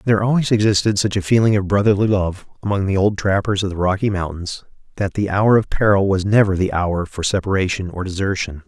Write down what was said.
There always existed such a feeling of brotherly love among the old trappers of the Rocky Mountains that the hour of peril was never the hour for separation or desertion.